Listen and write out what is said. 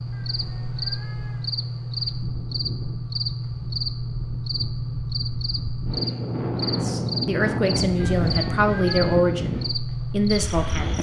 The earthquakes in New Zealand had probably their origin in this volcanic